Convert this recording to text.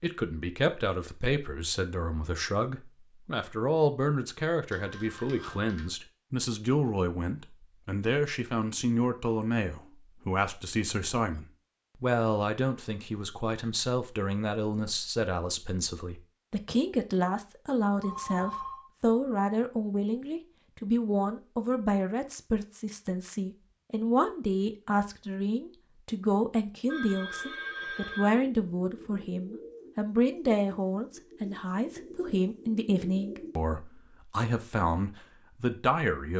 "It couldn't be kept out of the papers," said Durham, with a shrug. "After all, Bernard's character had to be fully cleansed." Mrs. Gilroy went, and there she found Signor Tolomeo, who asked to see Sir Simon. "Well, I don't think he was quite himself during that illness," said Alice, pensively. The king at last allowed himself, though rather unwillingly, to be won over by Red's persistency, and one day asked the ring to go and kill the oxen that were in the wood for him, and bring their horns and hides to him in the evening. Or, I have found the diary